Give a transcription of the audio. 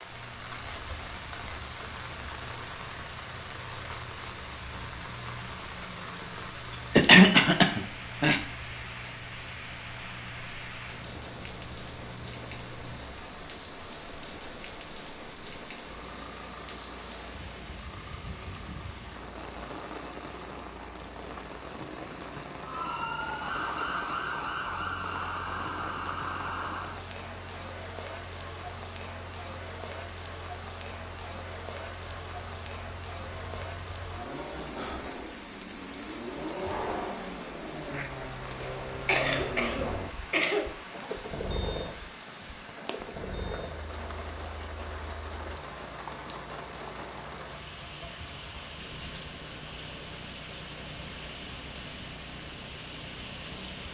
(no speech)